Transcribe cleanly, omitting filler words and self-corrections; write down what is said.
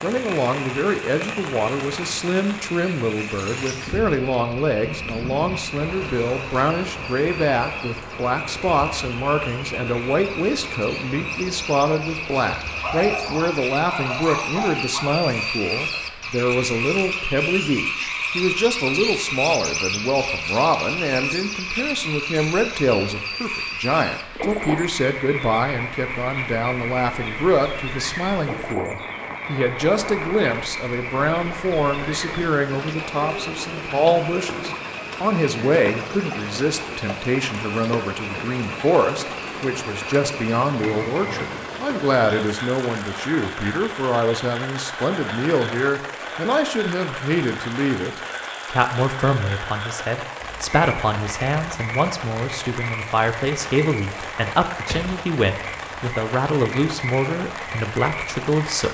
Swimming along the very edge of the water was a slim, trim little bird with fairly long legs, a long, slender bill, brownish-gray back with black spots and markings, and a white waistcoat neatly spotted with black. Right where the Laughing Brook entered the Smiling Pool, there was a little pebbly beach. He was just a little smaller than Welcome Robin, and in comparison with him, Redtail was a perfect giant. So Peter said goodbye and kept on down the Laughing Brook to the Smiling Pool. He had just a glimpse of a brown form disappearing over the tops of some tall bushes. On his way, he couldn't resist the temptation to run over to the Green Forest, which was just beyond the Old Orchard. "I'm glad it is no one but you, Peter, for I was having a splendid meal here, and I should have hated to leave it." Tapped more firmly upon his head, spat upon his hands, and once more, stooping on the fireplace, gave a leap, and up the chimney he went, with a rattle of loose mortar and a black trickle of soot.